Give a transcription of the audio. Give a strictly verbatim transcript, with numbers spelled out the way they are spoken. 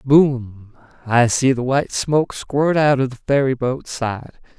Boom! I see the white smoke squirt out of the ferryboat's side.